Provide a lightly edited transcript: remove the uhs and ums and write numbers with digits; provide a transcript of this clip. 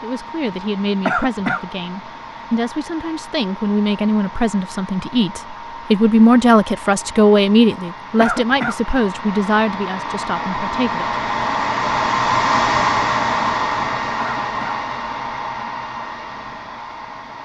It was clear that he had made me a present of the game, and as we sometimes think when we make anyone a present of something to eat, it would be more delicate for us to go away immediately, lest it might be supposed we desired to be asked to stop and partake of it.